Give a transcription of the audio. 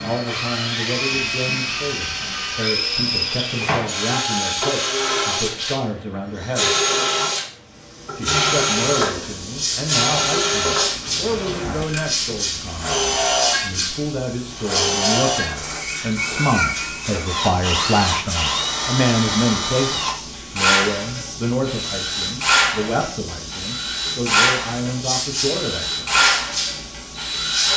all the time together with James Foley. Their people kept themselves wrapped in their cloaks and put scarves around their heads. She had said Norway to me, and now Iceland. Where will we go next, old comrade? And he pulled out his sword and looked at it, and smiled as the fire flashed on it. A man of many places. Norway, the north of Iceland, the west of Iceland, those little islands off the shore of Iceland.